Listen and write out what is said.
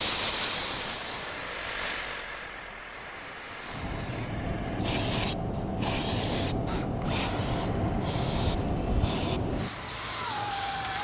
(no speech)